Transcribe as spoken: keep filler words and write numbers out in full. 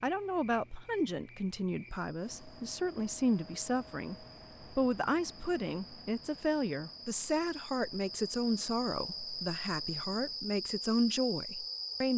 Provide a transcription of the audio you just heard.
"I don't know about pungent," continued Pybus, who certainly seemed to be suffering, "but with ice pudding it's a failure." The sad heart makes its own sorrow; the happy heart makes its own joy.